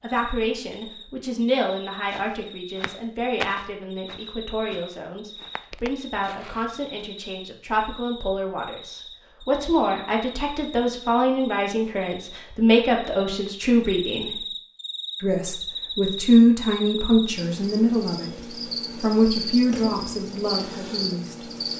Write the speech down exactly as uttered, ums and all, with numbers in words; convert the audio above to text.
Evaporation, which is nil in the high Arctic regions and very active in the equatorial zones, brings about a constant interchange of tropical and polar waters. What's more, I've detected those falling and rising currents that make up the ocean's true breathing. Wrist, with two tiny punctures in the middle of it, from which a few drops of blood have oozed.